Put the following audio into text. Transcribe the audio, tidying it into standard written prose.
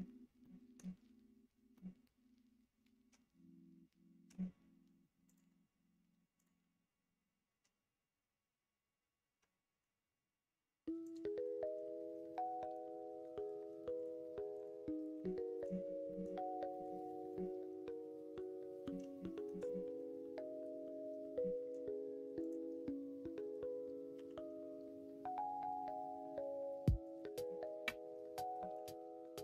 (no speech)